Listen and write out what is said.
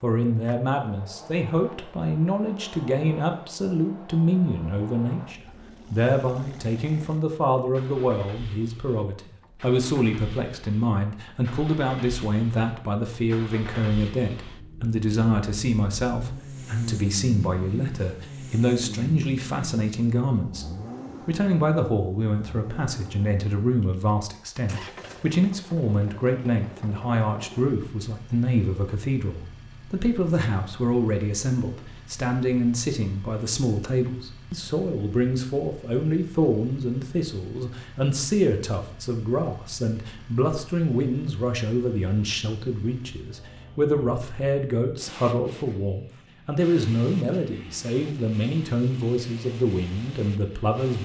For in their madness they hoped by knowledge to gain absolute dominion over nature, thereby taking from the Father of the world his prerogative. I was sorely perplexed in mind, and pulled about this way and that by the fear of incurring a debt, and the desire to see myself, and to be seen by Yoletta, in those strangely fascinating garments. Returning by the hall, we went through a passage and entered a room of vast extent, which in its form and great length and high-arched roof was like the nave of a cathedral. The people of the house were already assembled, standing and sitting by the small tables. The soil brings forth only thorns and thistles, and sere tufts of grass, and blustering winds rush over the unsheltered reaches, where the rough-haired goats huddle for warmth, and there is no melody save the many-toned voices of the wind and the plover's